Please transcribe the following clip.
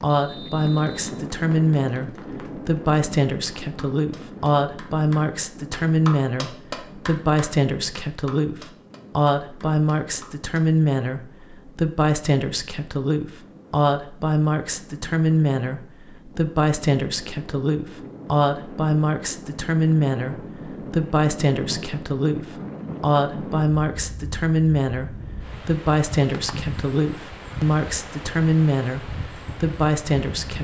Awed by Mark's determined manner, the bystanders kept aloof. Awed by Mark's determined manner, the bystanders kept aloof. Awed by Mark's determined manner, the bystanders kept aloof. Awed by Mark's determined manner, the bystanders kept aloof. Awed by Mark's determined manner, the bystanders kept aloof. Awed by Mark's determined manner, the bystanders kept aloof. Mark's determined manner, the bystanders kept